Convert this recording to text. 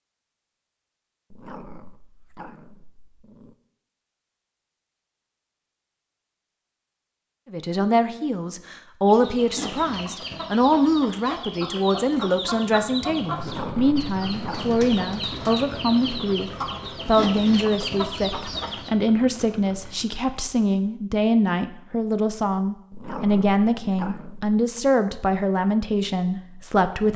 Pivoted on their heels, all appeared surprised, and all moved rapidly towards envelopes on dressing tables. Meantime, Florina, overcome with grief, fell dangerously sick, and in her sickness she kept singing, day and night, her little song, and again the king, undisturbed by her lamentation, slept with